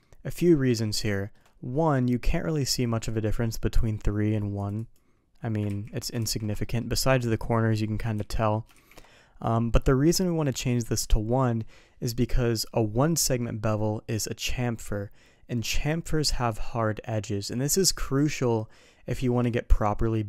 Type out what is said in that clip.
A few reasons here. One, you can't really see much of a difference between 3 and 1. I mean, it's insignificant. Besides the corners, you can kind of tell. But the reason we want to change this to 1 is because a 1-segment bevel is a chamfer, and chamfers have hard edges, and this is crucial if you want to get properly